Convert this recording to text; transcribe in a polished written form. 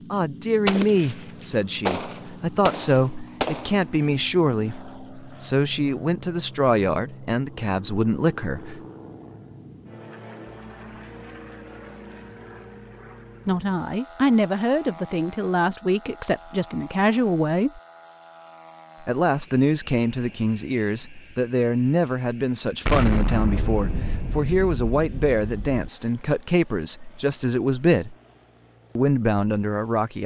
"Ah, dearie me!" said she. "I thought so. It can't be me, surely." So she went to the straw yard, and the calves wouldn't lick her. "Not I. I never heard of the thing till last week, except just in a casual way." At last the news came to the King's ears that there never had been such fun in the town before, for here was a white bear that danced and cut capers just as it was bid. Wind bound under a rocky